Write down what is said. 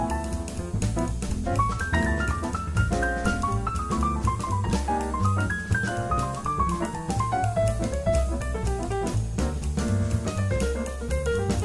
(no speech)